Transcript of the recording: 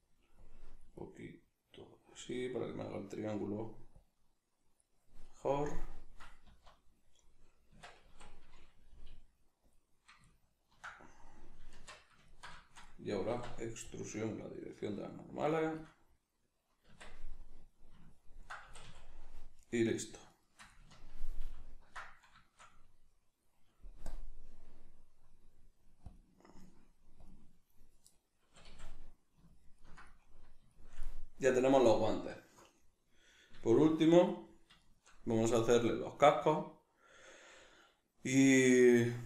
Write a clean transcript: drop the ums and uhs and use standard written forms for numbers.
Un poquito así para que me haga el triángulo mejor. Y ahora extrusión en la dirección de la normal. Y listo. Ya tenemos los guantes. Por último, vamos a hacerle los cascos. Y